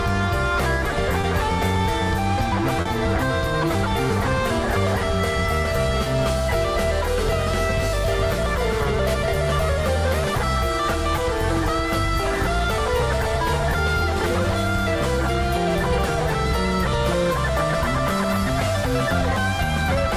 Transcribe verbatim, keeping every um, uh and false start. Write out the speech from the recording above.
(no speech)